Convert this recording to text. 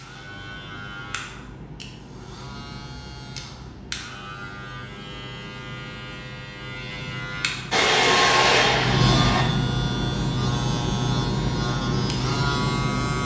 (no speech)